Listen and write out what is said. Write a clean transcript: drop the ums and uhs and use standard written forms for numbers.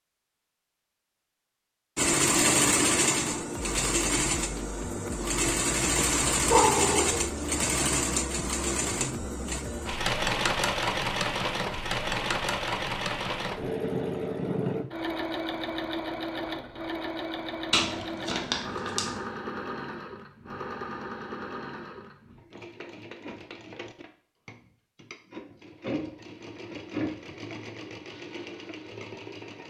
(no speech)